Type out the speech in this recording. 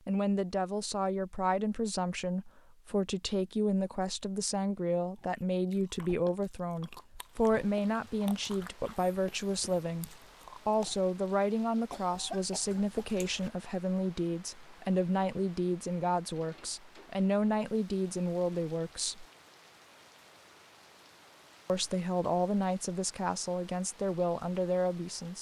And when the devil saw your pride and presumption, for to take you in the quest of the Sangreal, that made you to be overthrown, for it may not be achieved but by virtuous living. Also, the writing on the cross was a signification of heavenly deeds, and of knightly deeds in God's works, and no knightly deeds in worldly works. Of course, they held all the knights of this castle against their will under their obeisance.